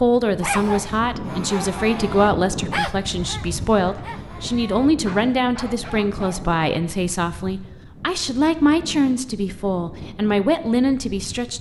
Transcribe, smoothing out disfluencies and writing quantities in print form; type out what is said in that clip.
cold or the sun was hot, and she was afraid to go out lest her complexion should be spoiled, she need only to run down to the spring close by and say softly, "I should like my churns to be full, and my wet linen to be stretched